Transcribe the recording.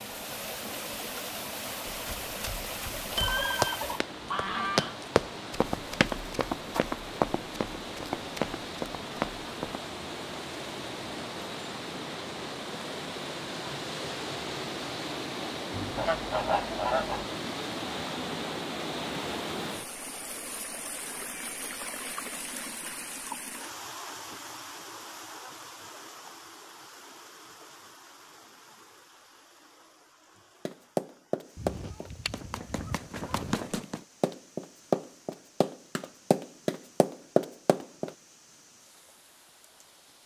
(no speech)